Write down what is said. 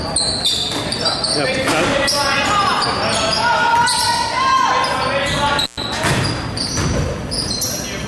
(no speech)